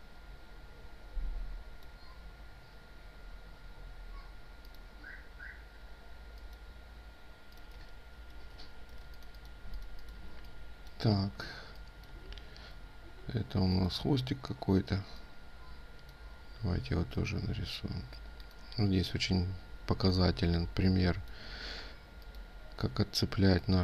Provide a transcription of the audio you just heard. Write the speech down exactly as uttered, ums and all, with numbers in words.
Так, это у нас хвостик какой-то. Давайте его тоже нарисуем. Здесь очень показателен пример, как отцеплять наш